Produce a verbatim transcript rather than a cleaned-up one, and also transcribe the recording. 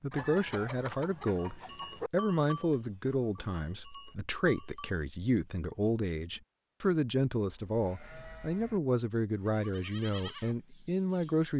But the grocer had a heart of gold, ever mindful of the good old times, a trait that carries youth into old age. For the gentlest of all, I never was a very good rider, as you know, and in my grocery